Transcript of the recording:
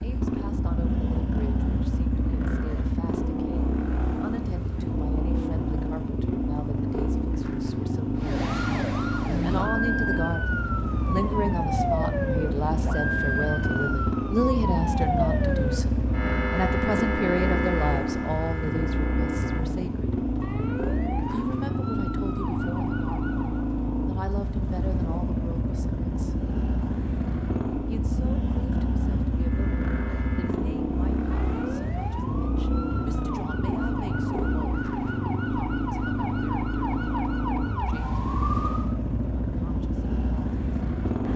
Ames passed on over the little bridge which seemed in its state of fast decay, unattended to by any friendly carpenter now that the days of its use were so near, and on into the garden, lingering on the spot where he had last said farewell to Lily. Lily had asked her not to do so, and at the present period of their lives all Lily's requests were sacred. "Do you remember what I told you before in the garden? That I loved him better than all the world besides?" He had so proved himself to be a villain that his name might not be so much as mentioned. "Mr. John, may I make so bold?" Hopkins hung out very dirtily. James refused to move, unconscious of the quality of his image.